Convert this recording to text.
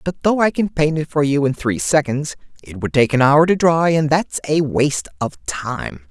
but though I can paint it for you in 3 seconds, it would take an hour to dry, and that's a waste of time.